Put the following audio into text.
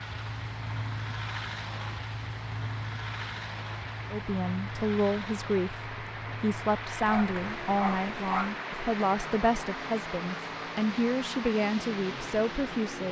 Opium to lull his grief. He slept soundly all night long. Had lost the best of husbands, and here she began to weep so profusely